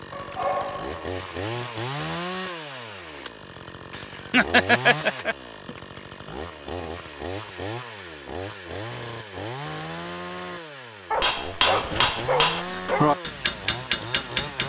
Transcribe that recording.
Right.